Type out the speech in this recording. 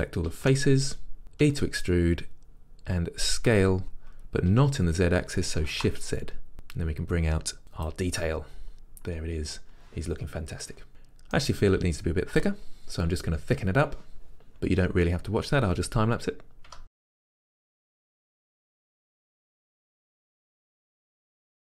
Select all the faces, E to extrude, and scale, but not in the Z axis, so Shift Z. And then we can bring out our detail. There it is. He's looking fantastic. I actually feel it needs to be a bit thicker, so I'm just going to thicken it up, but you don't really have to watch that. I'll just time-lapse it.